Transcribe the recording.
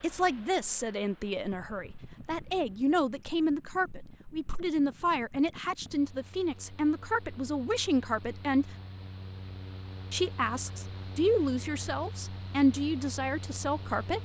"It's like this," said Anthea in a hurry. "That egg, that came in the carpet. We put it in the fire and it hatched into the phoenix, and the carpet was a wishing carpet, and—" She asks, "Do you lose yourselves? And do you desire to sell carpet?"